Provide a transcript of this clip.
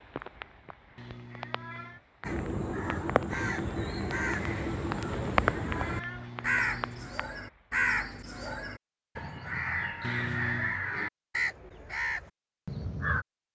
(no speech)